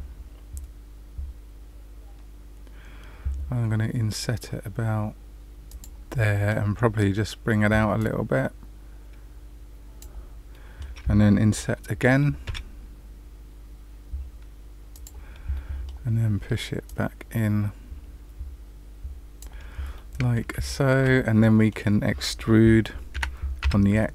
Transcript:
I'm going to inset it about there and probably just bring it out a little bit, and then inset again, and then push it back in like so, and then we can extrude on the X